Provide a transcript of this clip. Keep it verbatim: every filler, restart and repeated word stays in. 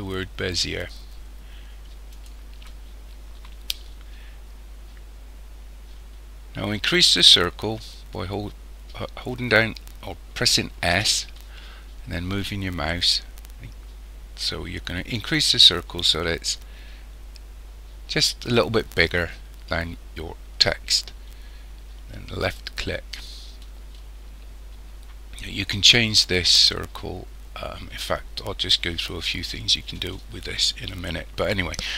the word Bezier. Now increase the circle by hold, uh, holding down or pressing S and then moving your mouse. So you're going to increase the circle so that it's just a little bit bigger than your text. Then left click. You can change this circle. Um, in fact, I'll just go through a few things you can do with this in a minute. But anyway,